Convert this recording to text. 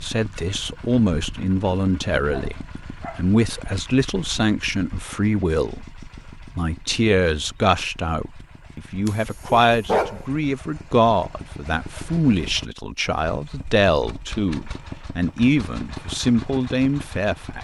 said this almost involuntarily, and with as little sanction of free will. My tears gushed out. If you have acquired a degree of regard for that foolish little child, Adele, too, and even for simple Dame Fairfax,